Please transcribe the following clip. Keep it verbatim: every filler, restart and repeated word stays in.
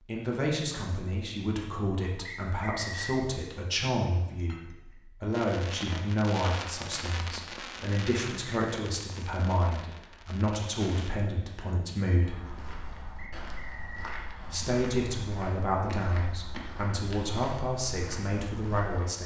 In vivacious company she would have called it, and perhaps have thought it, a charming view. Alone, she had no eye for such things, an indifference characteristic of her mind, and not at all dependent upon its mood. Stayed yet a while about the Downs, and towards half past six made for the railway station.